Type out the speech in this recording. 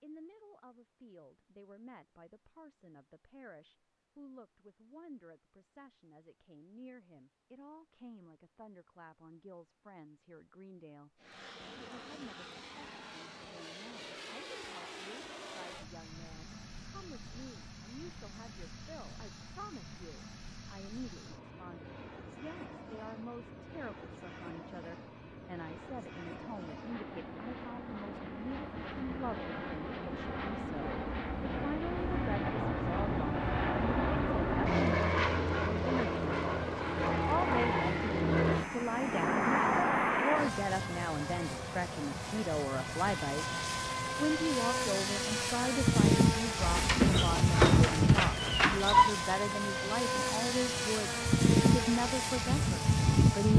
In the middle of a field they were met by the parson of the parish, who looked with wonder at the procession as it came near him. It all came like a thunderclap on Gil's friends here at Greendale. They had never suspected anything. "I can help you," cried the young man. "Come with me, and you shall have your fill, I promise you." I immediately responded, "Yes, they are most terribly stuck on each other," and I said it in a tone that indicated I thought the most beautiful and lovely thing that it should be so. Finally, the breakfast was all gone, and the kids had nothing more to do than dinner time. All they had to do was to lie down or get up now and then to stretch a mosquito or a flybite. Winky walked over and tried to find a few drops at the bottom of the wooden top. He loved her better than his life and always would. He could never forget her, but he